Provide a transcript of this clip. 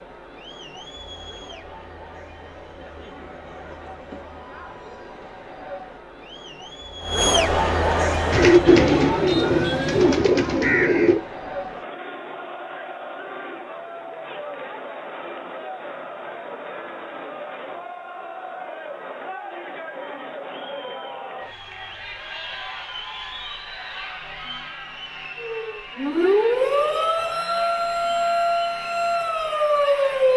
(no speech)